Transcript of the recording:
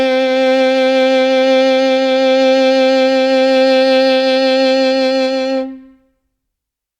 (no speech)